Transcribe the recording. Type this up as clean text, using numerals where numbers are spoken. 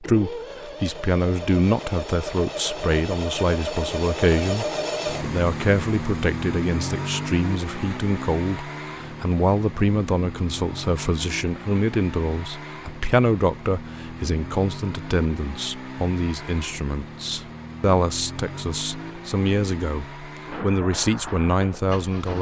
True, these pianos do not have their throats sprayed on the slightest possible occasion, but they are carefully protected against extremes of heat and cold, and while the prima donna consults her physician only at intervals, a piano doctor is in constant attendance on these instruments. Dallas, Texas, some years ago, when the receipts were $9,000